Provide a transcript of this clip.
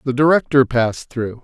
The director passed through.